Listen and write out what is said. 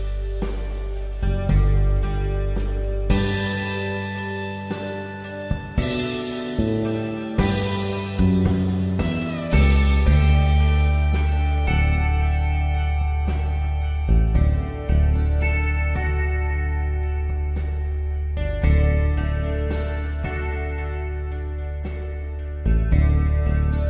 (no speech)